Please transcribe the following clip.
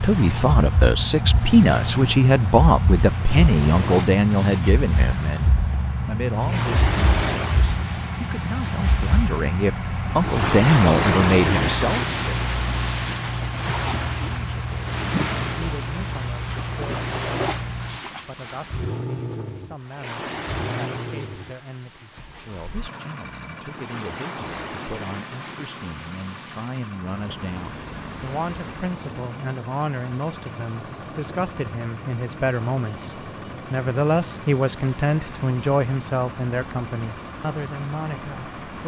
Toby thought of the 6 peanuts which he had bought with the penny Uncle Daniel had given him, and amid all this, he could not help wondering if Uncle Daniel ever made himself sick. He was newcomers before, but Augustine seems in some manner to have escaped their enmity. Well, this gentleman took it into his head to put on extra steam and try and run us down. The want of principle and of honor in most of them disgusted him in his better moments. Nevertheless, he was content to enjoy himself in their company. Other than Monica,